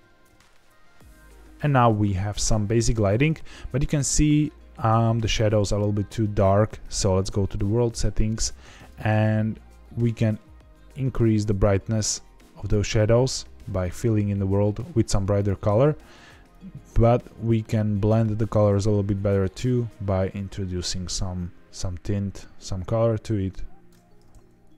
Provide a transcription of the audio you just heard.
And now we have some basic lighting, but you can see the shadows are a little bit too dark. So let's go to the world settings and we can increase the brightness of those shadows by filling in the world with some brighter color. But we can blend the colors a little bit better too by introducing some tint, some color to it.